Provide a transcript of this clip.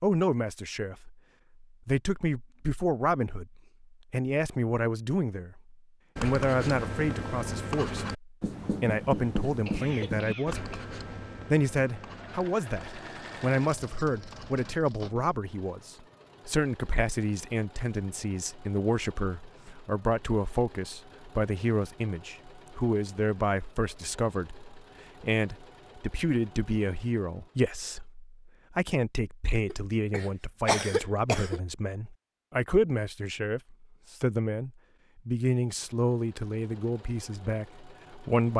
"Oh no, Master Sheriff. They took me before Robin Hood, and he asked me what I was doing there, and whether I was not afraid to cross his forest. And I up and told him plainly that I wasn't. Then he said, how was that, when I must have heard what a terrible robber he was." Certain capacities and tendencies in the worshipper are brought to a focus by the hero's image, who is thereby first discovered and deputed to be a hero. Yes, I can't take pay to lead anyone to fight against Robin Hood and his men. "I could, Master Sheriff," said the man, beginning slowly to lay the gold pieces back, one by